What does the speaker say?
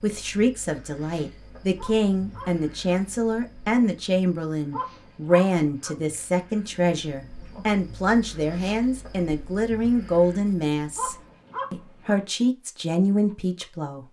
With shrieks of delight, the king and the chancellor and the chamberlain ran to this second treasure and plunged their hands in the glittering golden mass. Her cheeks genuine peach blow.